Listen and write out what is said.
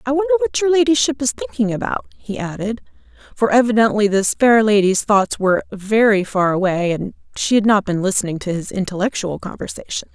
I wonder what your ladyship is thinking about, he added, for evidently this fair lady's thoughts were very far away, and she had not been listening to his intellectual conversation.